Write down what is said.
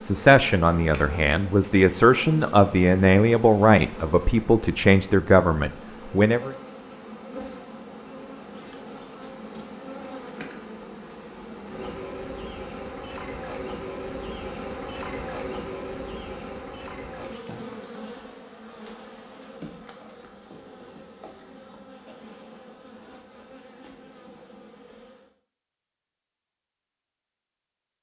Secession, on the other hand, was the assertion of the inalienable right of a people to change their government whenever